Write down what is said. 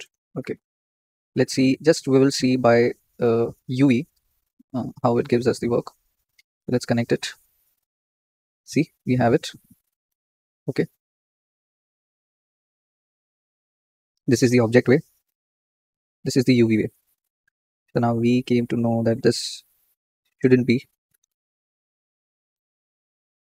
Okay, let's see. We will see by UE how it gives us the work. Let's connect it. See, we have it. Okay, this is the object way, this is the UV way. So now we came to know that this shouldn't be